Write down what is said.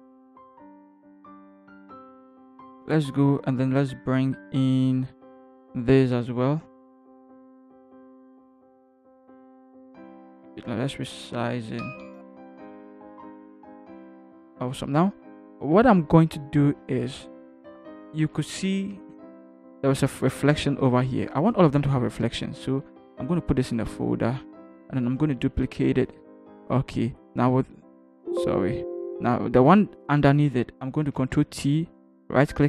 Let's go and then let's bring in this as well. Now let's resize it. Awesome. Now what I'm going to do is, you could see there was a reflection over here. I want all of them to have reflections, so I'm going to put this in a folder and then I'm going to duplicate it. Okay, now now the one underneath it, I'm going to Ctrl T, right click